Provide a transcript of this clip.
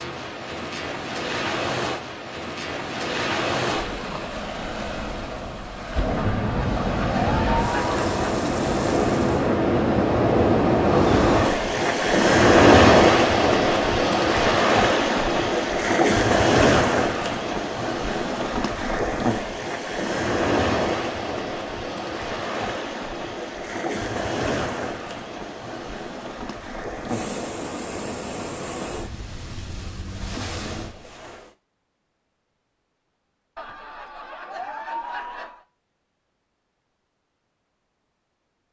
(no speech)